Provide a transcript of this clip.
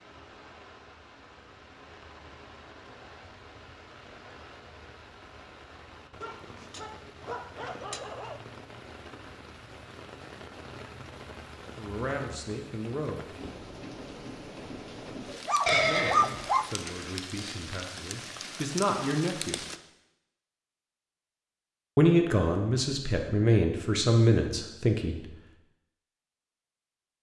Rattlesnake in the road. Said Lord Rigby compassionately. Is not your nephew. When he had gone, Mrs. Pett remained for some minutes thinking.